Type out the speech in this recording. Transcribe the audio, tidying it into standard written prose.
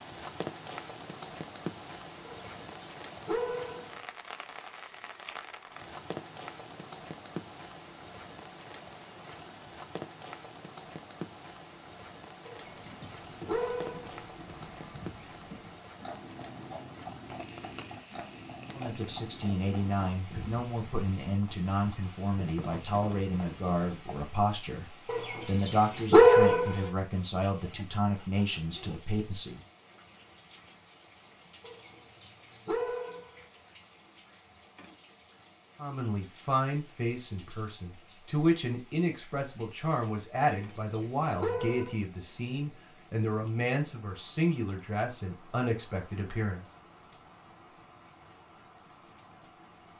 Of 1689 could no more put an end to nonconformity by tolerating a garb or a posture than the doctors of Trent could have reconciled the Teutonic nations to the papacy. Commonly fine face and person, to which an inexpressible charm was added by the wild gaiety of the scene and the romance of her singular dress and unexpected appearance.